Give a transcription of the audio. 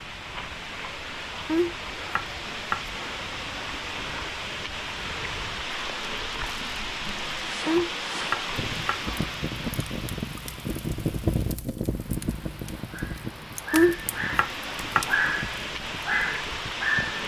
(no speech)